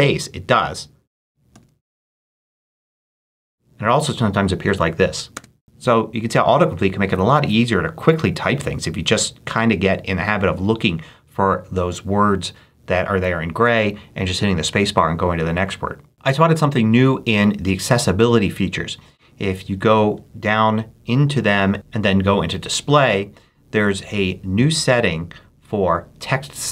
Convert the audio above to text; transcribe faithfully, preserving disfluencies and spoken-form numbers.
space, it does. And it also sometimes appears like this. So you can see how autocomplete can make it a lot easier to quickly type things if you just kind of get in the habit of looking for those words that are there in gray and just hitting the space bar and going to the next word. I spotted something new in the accessibility features. If you go down into them and then go into display, there's a new setting for text